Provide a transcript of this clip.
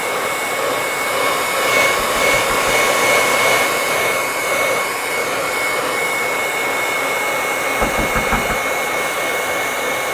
(no speech)